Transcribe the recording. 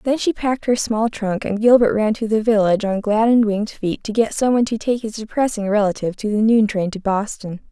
Then she packed her small trunk, and Gilbert ran to the village on glad and winged feet to get someone to take his depressing relative to the noon train to Boston.